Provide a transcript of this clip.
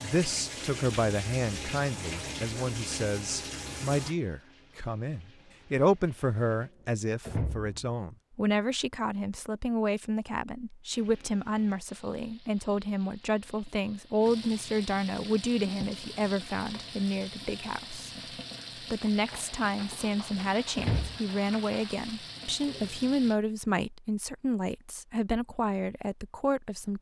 This took her by the hand kindly, as one who says, "My dear, come in." It opened for her as if for its own. Whenever she caught him slipping away from the cabin, she whipped him unmercifully and told him what dreadful things old Mr. d'Arnault would do to him if he ever found him near the big house. But the next time Samson had a chance, he ran away again. The perception of human motives might, in certain lights, have been acquired at the court of some